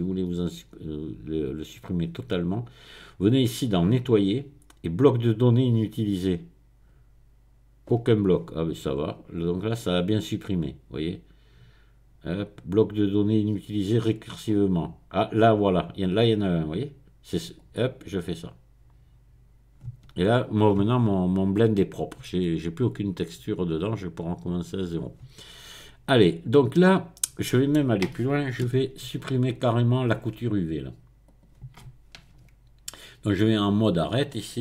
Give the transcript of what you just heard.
vous voulez le supprimer totalement, venez ici dans nettoyer et bloc de données inutilisés. Aucun bloc. Ah ben ça va. Donc là, ça a bien supprimé. Vous voyez. Hop, bloc de données inutilisés récursivement. Ah là, voilà. Là, il y en a un. Vous voyez. Hop, je fais ça. Et là, moi, maintenant, mon blend est propre. J'ai plus aucune texture dedans. Je vais pouvoir recommencer à 0. Allez, donc là, je vais même aller plus loin. Je vais supprimer carrément la couture UV là. Donc je vais en mode arrête ici.